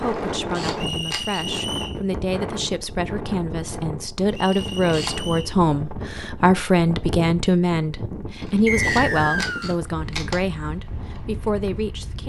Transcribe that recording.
hope which sprung up in him afresh from the day that the ship spread her canvas and stood out of the roads towards home. Our friend began to amend, and he was quite well, though was gaunt as a greyhound, before they reached the